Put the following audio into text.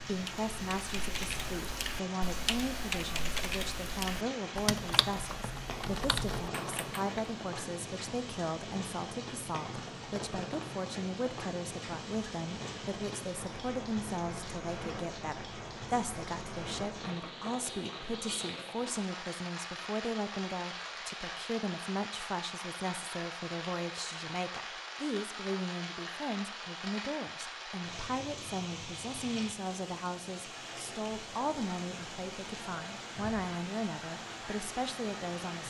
The impressed masters of this fleet, they wanted only provisions of which they found little aboard these vessels, but this defender was supplied by the horses which they killed and salted the salt, which by good fortune the woodcutters had brought with them, with which they supported themselves till they could get better. Thus they got to their ship, and with all speed put to sea, forcing the prisoners before they let them go, to procure them as much flesh as was necessary for their voyage to Jamaica. These, believing them to be friends, opened the doors, and the pirates, suddenly possessing themselves of the houses, stole all the money and plate they could find, one island or another, but especially of those on the